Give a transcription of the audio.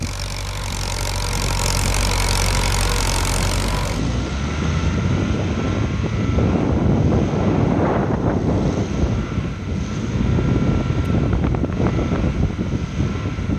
(no speech)